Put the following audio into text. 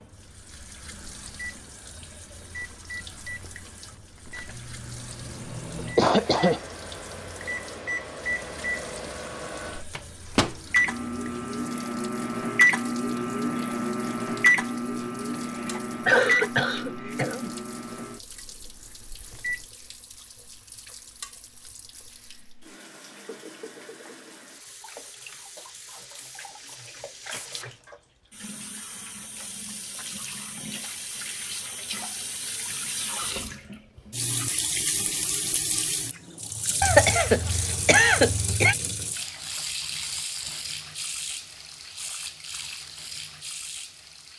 (no speech)